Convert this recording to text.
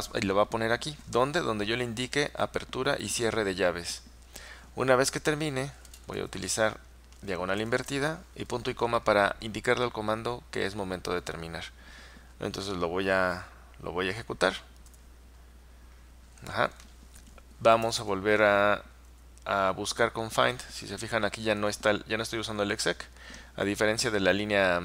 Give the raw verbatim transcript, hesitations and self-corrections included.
y lo va a poner aquí. ¿Dónde? Donde yo le indique apertura y cierre de llaves. Una vez que termine, voy a utilizar diagonal invertida y punto y coma para indicarle al comando que es momento de terminar. Entonces lo voy a, lo voy a ejecutar. Ajá. Vamos a volver a, a buscar con find. Si se fijan, aquí ya no está, ya no estoy usando el exec, a diferencia de la línea